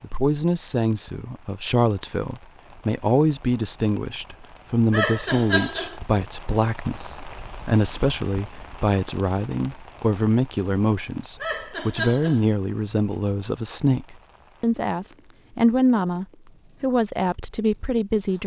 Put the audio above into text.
The poisonous Sangsu of Charlottesville may always be distinguished from the medicinal leech by its blackness, and especially by its writhing or vermicular motions, which very nearly resemble those of a snake. Asked, and when Mama, who was apt to be pretty busy